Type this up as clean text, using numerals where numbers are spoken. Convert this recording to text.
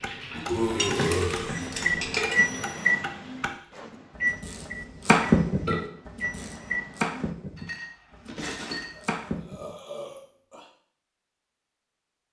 (no speech)